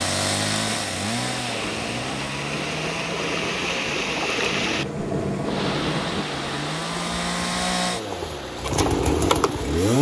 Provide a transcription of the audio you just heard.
(no speech)